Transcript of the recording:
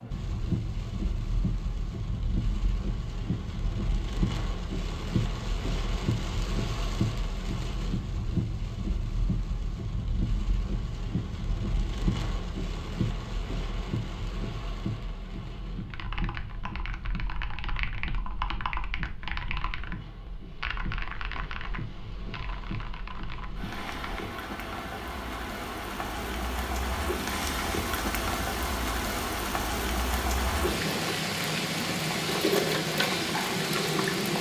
(no speech)